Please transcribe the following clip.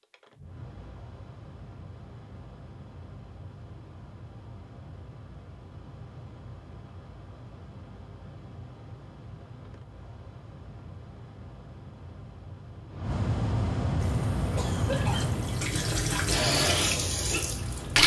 (no speech)